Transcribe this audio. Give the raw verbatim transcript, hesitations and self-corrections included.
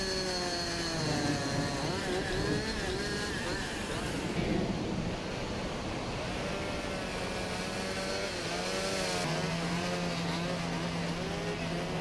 (no speech)